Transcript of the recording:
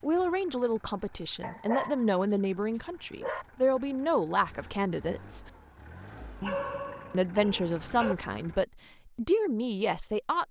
We'll arrange a little competition and let them know in the neighboring countries. There'll be no lack of candidates. Adventures of some kind, but dear me, yes, they ought